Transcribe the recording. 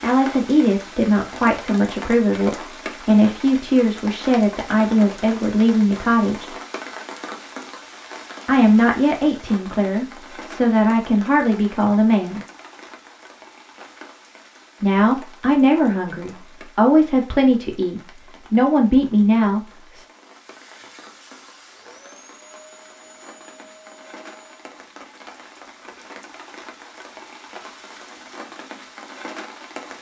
Alice and Edith did not quite so much approve of it, and a few tears were shed at the idea of Edward leaving the cottage. "I am not yet 18, Clara, so that I can hardly be called a man." "Now, I never hungry. Always have plenty to eat. No one beat me now.